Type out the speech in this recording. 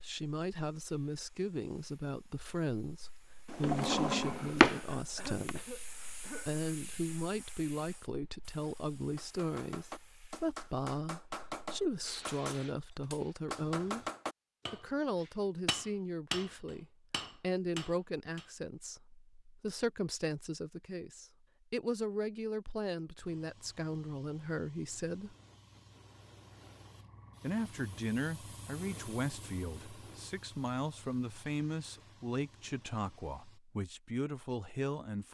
She might have some misgivings about the friends whom she should meet at Ostend, and who might be likely to tell ugly stories. But bah, she was strong enough to hold her own. The colonel told his senior briefly, and in broken accents, the circumstances of the case. It was a regular plan between that scoundrel and her, he said. And after dinner, I reached Westfield, 6 miles from the famous Lake Chautauqua, which beautiful hill and